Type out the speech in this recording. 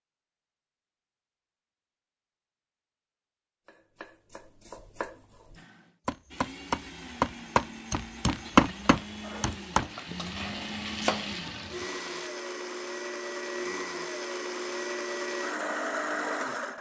(no speech)